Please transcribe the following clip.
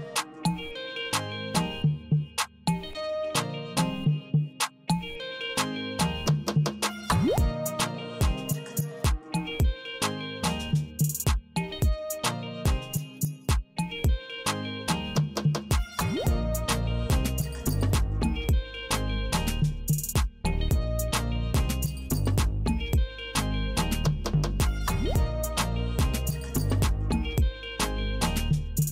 (no speech)